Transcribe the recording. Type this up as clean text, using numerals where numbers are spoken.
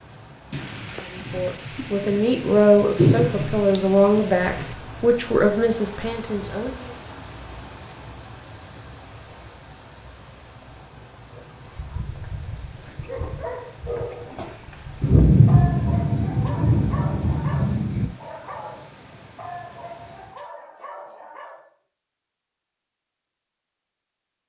with a neat row of sofa pillows along the back, which were of Mrs. Panton's own.